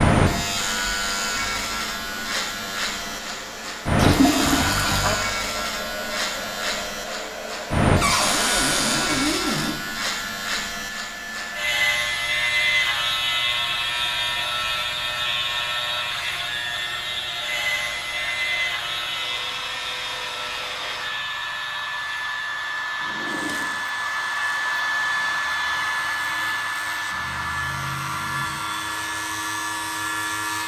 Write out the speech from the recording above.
(no speech)